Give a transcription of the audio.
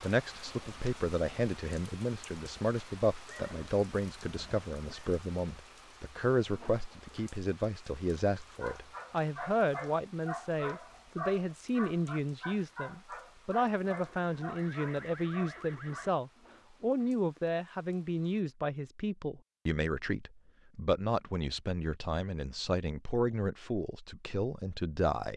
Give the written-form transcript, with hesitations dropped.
The next slip of paper that I handed to him administered the smartest rebuff that my dull brains could discover on the spur of the moment. The cur is requested to keep his advice till he is asked for it. I have heard white men say that they had seen Indians use them, but I have never found an Indian that ever used them himself, or knew of their having been used by his people. You may retreat, but not when you spend your time in inciting poor ignorant fools to kill and to die.